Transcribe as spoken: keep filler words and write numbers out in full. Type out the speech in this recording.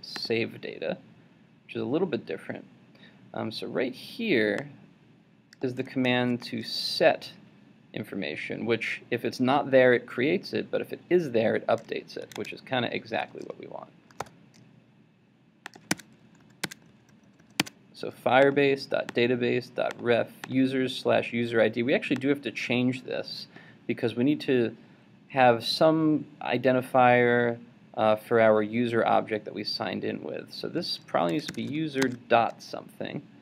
save data, which is a little bit different. Um, so right here is the command to set information, which if it's not there it creates it, but if it is there it updates it, which is kind of exactly what we want. So firebase.database.ref users slash user I D. We actually do have to change this because we need to have some identifier uh, for our user object that we signed in with. So this probably needs to be user dot something.